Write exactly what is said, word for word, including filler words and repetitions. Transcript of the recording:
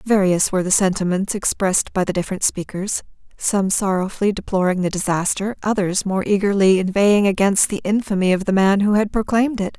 Various were the sentiments expressed by the different speakers, some sorrowfully deploring the disaster, others more eagerly inveighing against the infamy of the man who had proclaimed it.